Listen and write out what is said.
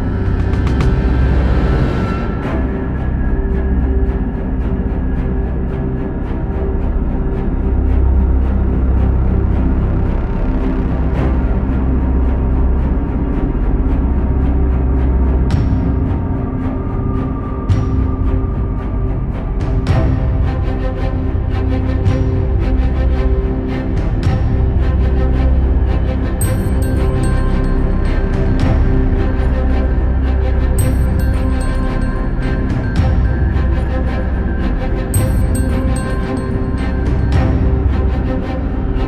(no speech)